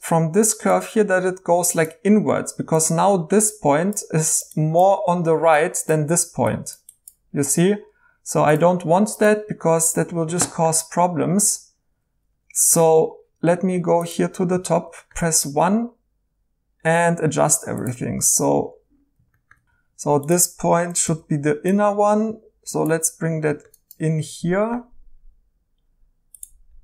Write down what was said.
from this curve here that it goes like inwards, because now this point is more on the right than this point. You see? So I don't want that because that will just cause problems. So let me go here to the top, press 1 and adjust everything. So this point should be the inner one. So let's bring that in here.